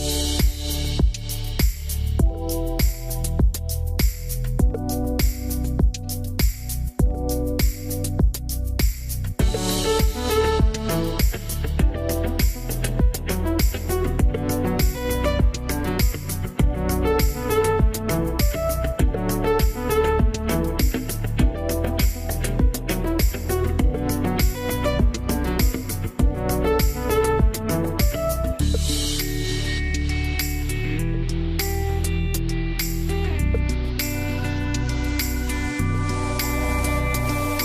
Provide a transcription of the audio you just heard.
(no speech)